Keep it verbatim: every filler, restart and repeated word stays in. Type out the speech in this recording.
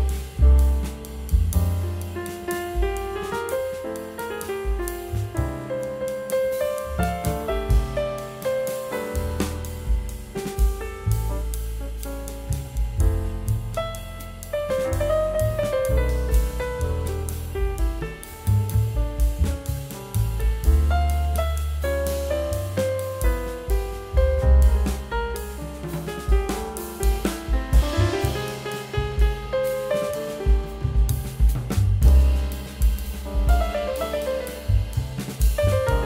(no speech)